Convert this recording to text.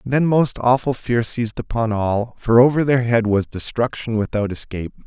Then most awful fear seized upon all, for over their head was destruction without escape.